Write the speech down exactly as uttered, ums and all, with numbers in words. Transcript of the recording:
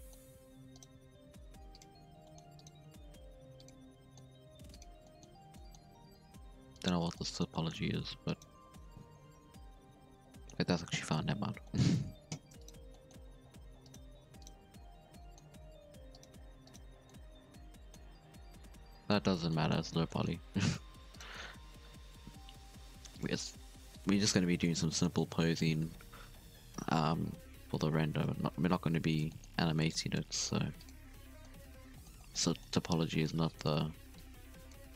Don't know what this topology is, but okay, that's actually fine, never mind. That doesn't matter, it's no poly. we're, just, we're just going to be doing some simple posing um, for the render. We're not, we're not going to be animating it, so so topology is not the